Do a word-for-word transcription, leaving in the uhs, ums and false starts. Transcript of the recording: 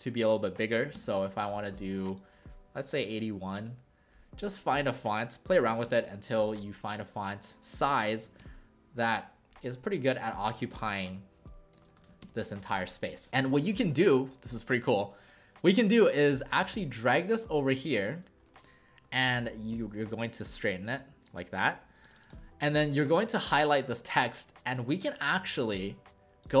to be a little bit bigger. So if I want to do, let's say eighty-one, just find a font, play around with it until you find a font size that is pretty good at occupying this entire space. And what you can do, this is pretty cool, what you can do is actually drag this over here, and you, you're going to straighten it like that. And then you're going to highlight this text, and we can actually go